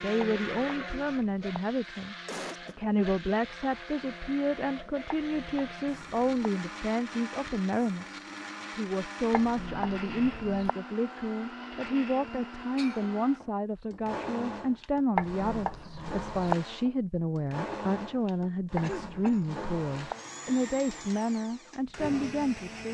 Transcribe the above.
They were the only permanent inhabitants. The cannibal blacks had disappeared and continued to exist only in the fancies of the mariners. He was so much under the influence of liquor that he walked at times on one side of the gutter and then on the other. As far as she had been aware, Aunt Joanna had been extremely poor. In a dazed manner, and then began to think.